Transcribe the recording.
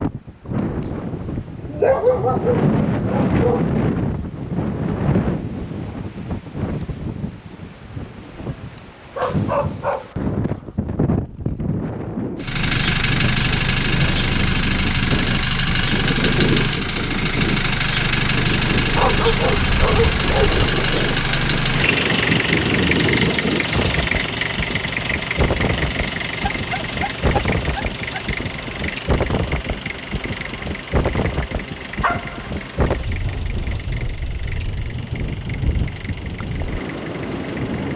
(no speech)